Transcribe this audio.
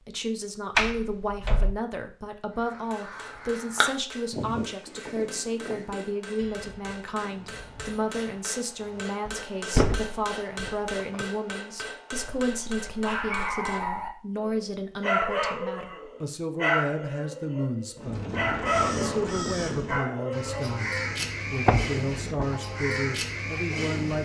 It chooses not only the wife of another, but, above all, those incestuous objects declared sacred by the agreement of mankind, the mother and sister in the man's case, the father and brother in the woman's. This coincidence cannot be accidental, nor is it an unimportant matter. A silver web has the moon spun, a silver web upon all the sky, where the pale stars quiver, every one like